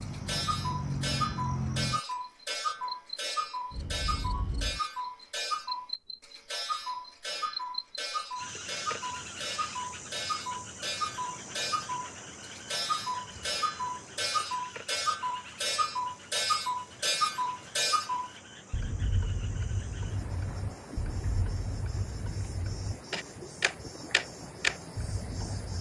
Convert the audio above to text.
(no speech)